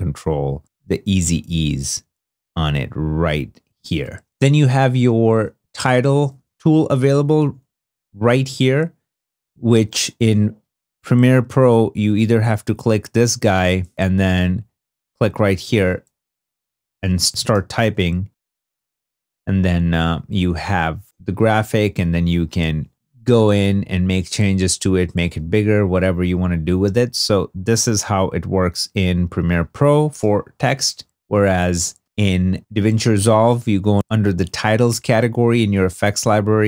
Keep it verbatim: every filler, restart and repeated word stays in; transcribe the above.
control the easy ease on it right here. Then you have your title tool available right here, which in Premiere Pro, you either have to click this guy and then click right here and start typing. And then uh, you have the graphic, and then you can go in and make changes to it, make it bigger, whatever you want to do with it. So this is how it works in Premiere Pro for text, whereas in DaVinci Resolve, you go under the titles category in your effects library